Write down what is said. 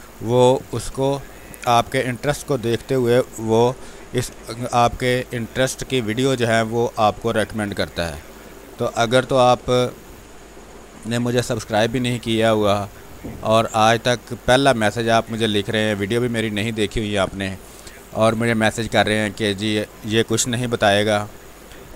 वो उसको आपके इंटरेस्ट को देखते हुए वो इस आपके इंटरेस्ट की वीडियो जो है वो आपको रेकमेंड करता है। तो अगर तो आप ने मुझे सब्सक्राइब भी नहीं किया हुआ और आज तक पहला मैसेज आप मुझे लिख रहे हैं, वीडियो भी मेरी नहीं देखी हुई आपने और मुझे मैसेज कर रहे हैं कि जी ये कुछ नहीं बताएगा,